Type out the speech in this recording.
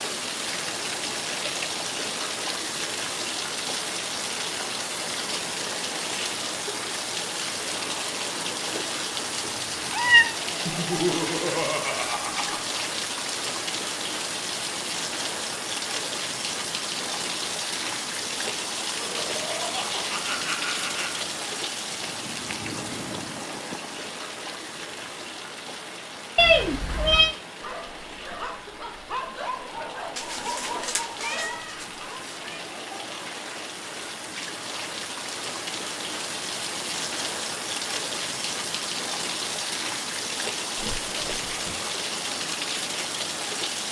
(no speech)